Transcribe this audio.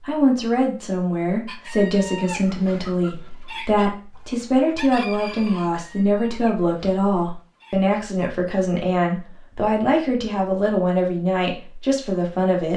"I once read somewhere," said Jessica sentimentally, "that 'tis better to have loved and lost than never to have loved at all." An accident for Cousin Anne, though I'd like her to have a little one every night, just for the fun of it.